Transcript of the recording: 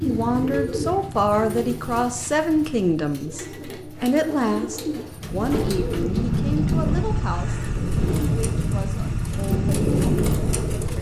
He wandered so far that he crossed 7 kingdoms, and at last, one evening, he came to a little house in which was a